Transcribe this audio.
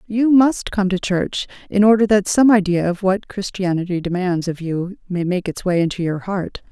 You must come to church in order that some idea of what Christianity demands of you may make its way into your heart.